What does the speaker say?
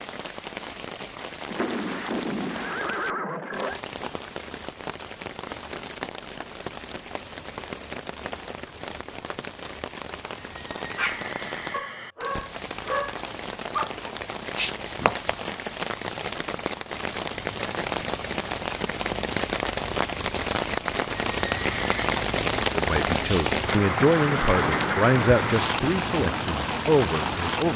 Adjoining apartment grinds out just 3 selections over and over.